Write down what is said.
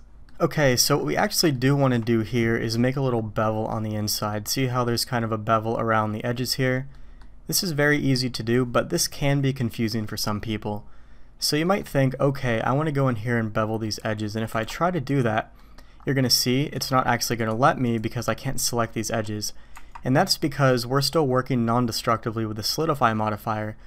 Okay, so what we actually do want to do here is make a little bevel on the inside. See how there's kind of a bevel around the edges here? This is very easy to do, but this can be confusing for some people. So you might think, okay, I want to go in here and bevel these edges, and if I try to do that, you're going to see it's not actually going to let me because I can't select these edges. And that's because we're still working non-destructively with the solidify modifier,